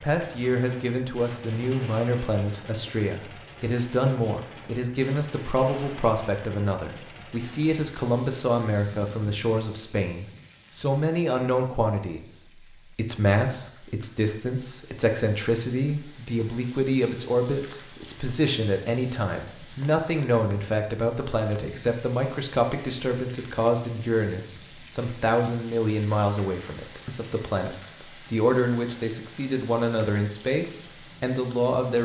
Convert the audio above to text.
Past year has given to us the new minor planet Astrea. It has done more. It has given us the probable prospect of another. We see it as Columbus saw America from the shores of Spain. So many unknown quantities. Its mass, its distance, its eccentricity, the obliquity of its orbit, its position at any time. Nothing known, in fact, about the planet except the microscopic disturbance it caused in Uranus, some 1,000 million miles away from it, of the planets. The order in which they succeeded one another in space, and the law of their